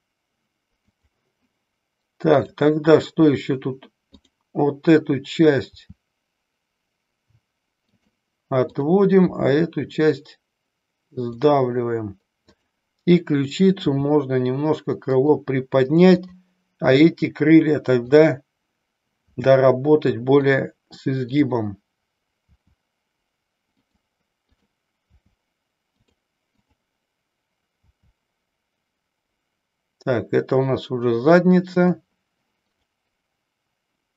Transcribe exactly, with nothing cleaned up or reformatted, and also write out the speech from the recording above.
Так, тогда что еще тут? Вот эту часть отводим, а эту часть сдавливаем. И ключицу можно немножко крыло приподнять, а эти крылья тогда доработать более с изгибом. Так, это у нас уже задница.